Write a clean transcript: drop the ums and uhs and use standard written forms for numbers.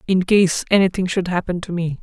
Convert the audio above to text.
in case anything should happen to me.